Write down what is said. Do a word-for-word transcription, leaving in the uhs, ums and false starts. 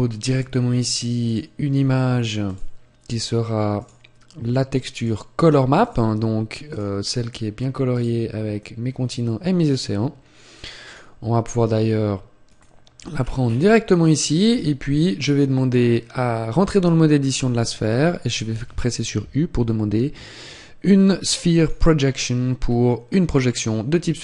Directement ici une image qui sera la texture color map, hein, donc euh, celle qui est bien coloriée avec mes continents et mes océans. On va pouvoir d'ailleurs la prendre directement ici et puis je vais demander à rentrer dans le mode édition de la sphère et je vais presser sur U pour demander une sphere projection pour une projection de type